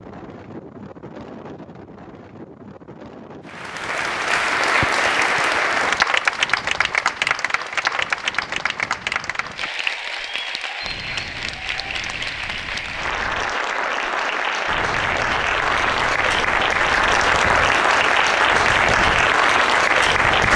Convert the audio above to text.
(no speech)